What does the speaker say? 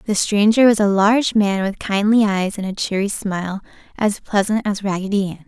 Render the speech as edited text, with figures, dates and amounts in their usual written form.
The stranger was a large man with kindly eyes and a cheery smile, as pleasant as Raggedy Ann.